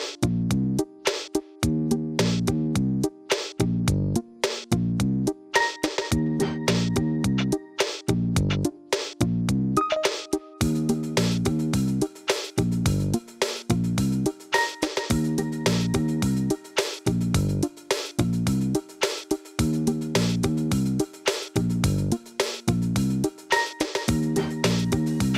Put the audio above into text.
(no speech)